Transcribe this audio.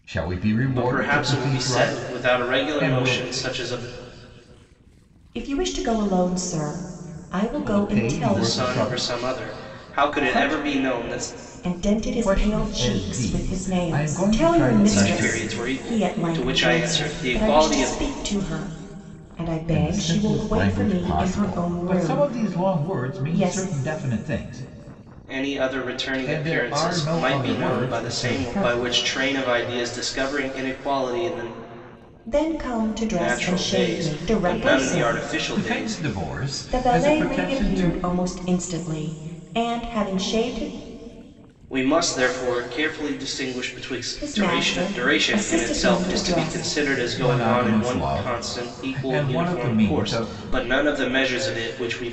Shall we be rewarded? But perhaps it will be said without a regular motion, such as a... If you wish to go alone, sir, I will go and tell the son or some other. How could it ever be known that... And dented his pale cheeks with his nails. Tell your mistress, he at length, to which I answered, the equality of... speak to her, and I beg she will wait for me in her own room. But some of these long words mean certain definite things. Any other returning appearances might be known by the same by which train of ideas discovering inequality in the then come to dress and shave me directly. None of the artificial days. Divorce. The valet reappeared almost instantly, and having shaved him, we must therefore carefully distinguish betwixt duration. Duration in itself is to be considered as going on in one constant, equal, uniform course, but none of the measures of it which we